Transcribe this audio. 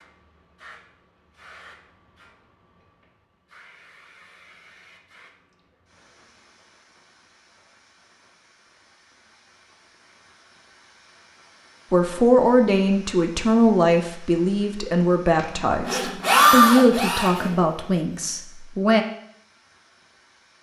were foreordained to eternal life, believed, and were baptized. For you to talk about wings. When